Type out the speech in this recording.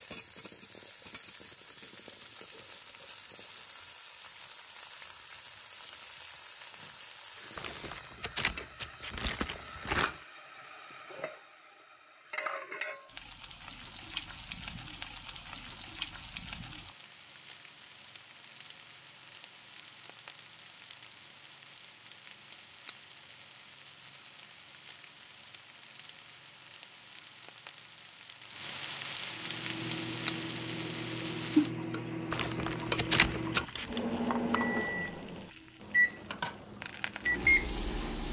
(no speech)